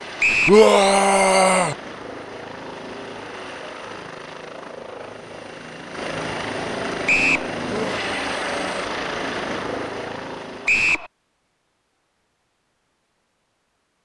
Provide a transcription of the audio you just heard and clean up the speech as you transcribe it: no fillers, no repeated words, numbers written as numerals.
(no speech)